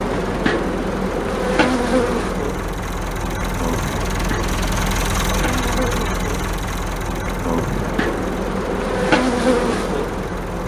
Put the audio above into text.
(no speech)